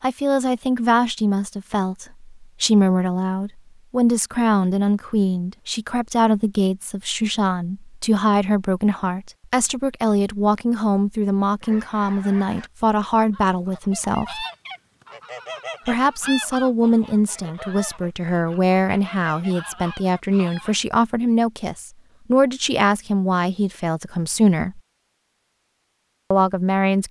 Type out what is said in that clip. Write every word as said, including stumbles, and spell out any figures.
I feel as I think Vashti must have felt," she murmured aloud. When discrowned and unqueened, she crept out of the gates of Shushan to hide her broken heart. Esterbrook Elliott, walking home through the mocking calm of the night, fought a hard battle with himself. Perhaps some subtle woman instinct whispered to her where and how he had spent the afternoon, for she offered him no kiss, nor did she ask him why he had failed to come sooner. The log of Marion's